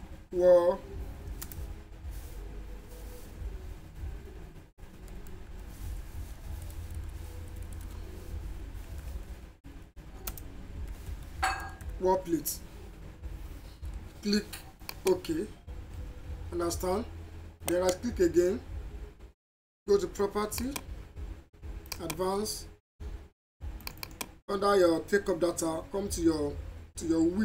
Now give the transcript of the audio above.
were plates. Click OK. Understand? Then right click again. Go to property, advanced. Under your take up data, come to your width.